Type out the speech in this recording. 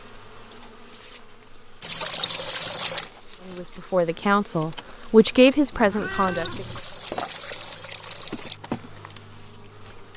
He was before the council, which gave his present conduct